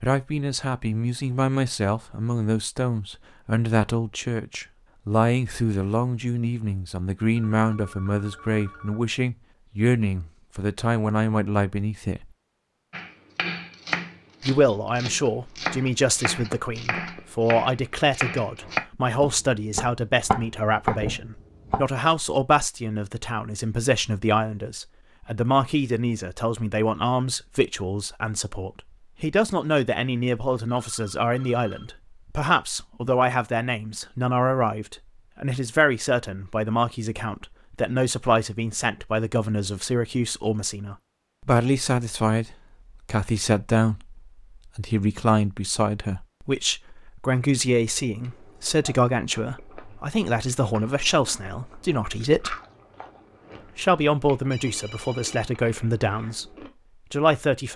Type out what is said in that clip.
but I've been as happy musing by myself among those stones under that old church, lying through the long June evenings on the green mound of her mother's grave, and wishing, yearning for the time when I might lie beneath it. You will, I am sure, do me justice with the Queen, for I declare to God, my whole study is how to best meet her approbation. Not a house or bastion of the town is in possession of the islanders, and the Marquis de Niza tells me they want arms, victuals, and support. He does not know that any Neapolitan officers are in the island. Perhaps, although I have their names, none are arrived, and it is very certain, by the Marquis's account, that no supplies have been sent by the governors of Syracuse or Messina. Badly satisfied, Cathy sat down, and he reclined beside her. Which, Grangousier seeing, said to Gargantua, I think that is the horn of a shell snail. Do not eat it. Shall be on board the Medusa before this letter go from the Downs. July 31st.